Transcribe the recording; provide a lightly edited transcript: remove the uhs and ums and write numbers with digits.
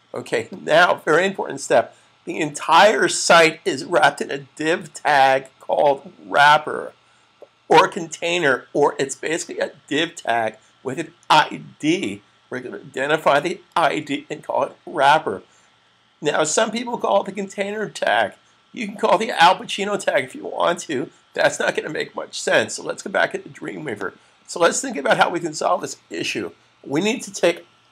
Okay, now, very important step. The entire site is wrapped in a div tag called wrapper or container, or it's basically a div tag with an ID. We're going to identify the ID and call it wrapper. Now, some people call it the container tag. You can call it the Al Pacino tag if you want to. That's not going to make much sense. So let's go back to the Dreamweaver. So let's think about how we can solve this issue. We need to take